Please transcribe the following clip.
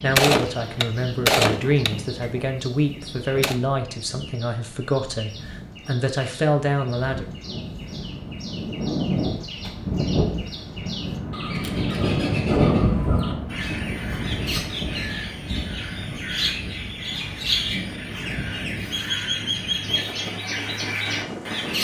Now all that I can remember of my dream is that I began to weep for very delight of something I have forgotten, and that I fell down the ladder.